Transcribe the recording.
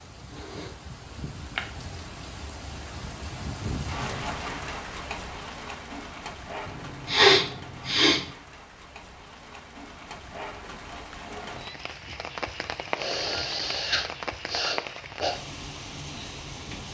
(no speech)